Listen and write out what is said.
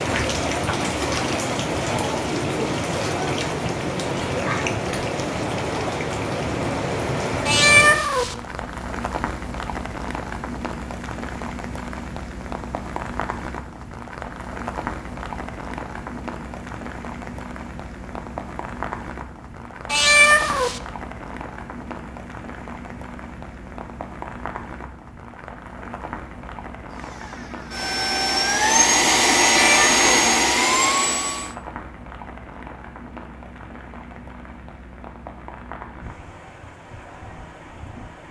(no speech)